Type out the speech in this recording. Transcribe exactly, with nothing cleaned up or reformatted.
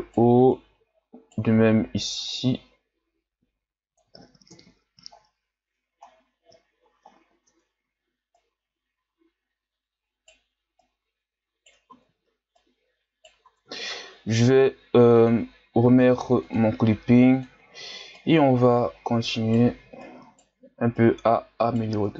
haut, de même ici. Je vais euh, remettre mon clipping et on va continuer un peu à améliorer